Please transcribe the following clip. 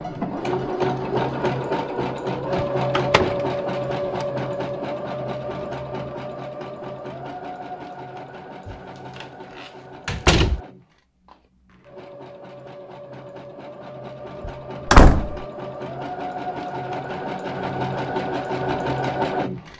(no speech)